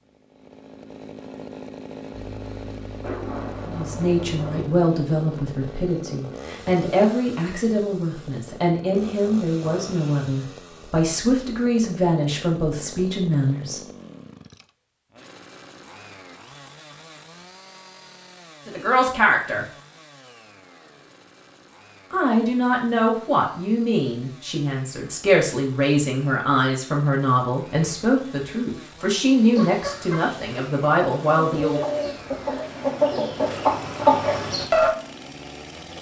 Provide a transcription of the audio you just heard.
His nature might well develop with rapidity, and every accidental roughness, and in him there was no other, by swift degrees vanish from both speech and manners. To the girl's character. "I do not know what you mean," she answered, scarcely raising her eyes from her novel, and spoke the truth, for she knew next to nothing of the Bible, while the old